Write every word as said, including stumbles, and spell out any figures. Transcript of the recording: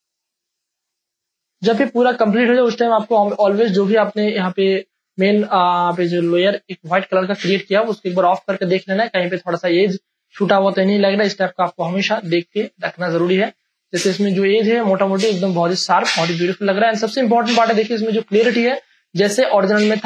जब ये पूरा कंप्लीट हो जाए उस टाइम आपको ऑलवेज जो भी आपने यहाँ पे मेन पे जो लेयर एक व्हाइट कलर का क्रिएट किया उसको एक बार ऑफ करके देख लेना है, कहीं पे थोड़ा सा एज छूटा हुआ तो नहीं लग रहा। इस टाइप का आपको हमेशा देख के रखना जरूरी है। जैसे इसमें जो एज है मोटा मोटी एकदम बहुत ही शार्प, बहुत ही ब्यूटीफुल लग रहा है। सबसे इंपॉर्टेंट पार्ट है, देखिए इसमें जो क्लियरिटी है जैसे ओरिजिनल में